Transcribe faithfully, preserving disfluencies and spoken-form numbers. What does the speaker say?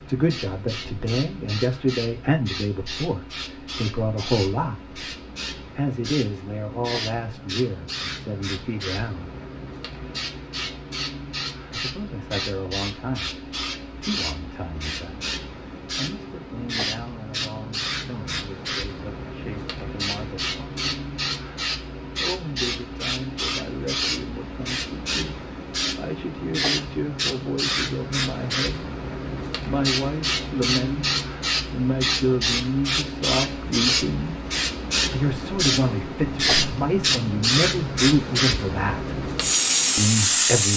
It's a good job that today and yesterday and the day before, they brought a whole lot. As it is, they are all last year, seventy feet down. I suppose I sat there a long time. Too long a time, in fact. I must have lain down on a long stone which rose up shaped like a marble clock. Only the time for my requiem would come quickly. I should hear their cheerful voices over my head. My wife laments, and my children soft weeping. You're sort of only fit to be mice, and you never do even for that. In every